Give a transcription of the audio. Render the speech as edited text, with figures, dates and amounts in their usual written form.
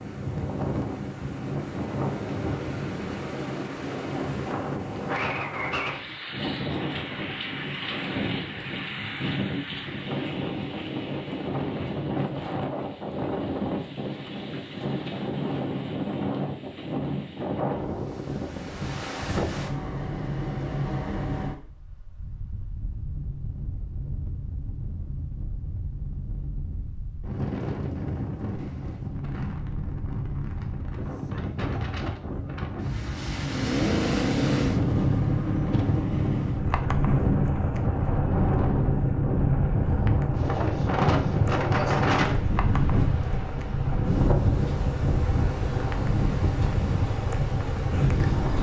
(no speech)